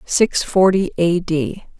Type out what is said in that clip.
640 AD.